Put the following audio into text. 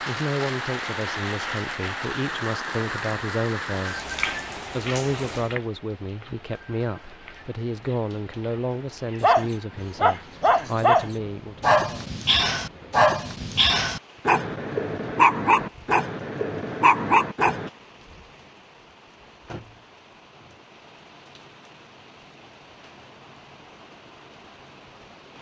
If no one thinks of us in this country, for each must think about his own affairs. As long as your brother was with me, he kept me up, but he is gone and can no longer send us news of himself, either to me or to my